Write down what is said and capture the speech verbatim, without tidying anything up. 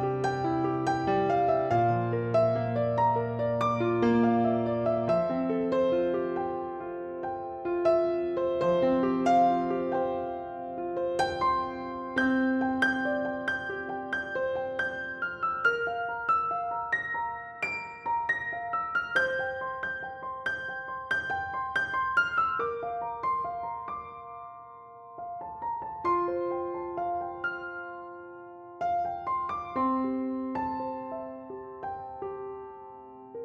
(no speech)